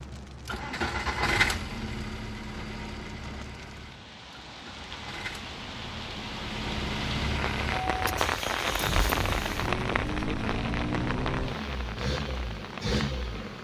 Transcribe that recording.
(no speech)